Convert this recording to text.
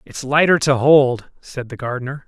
"It's lighter to hold," said the gardener.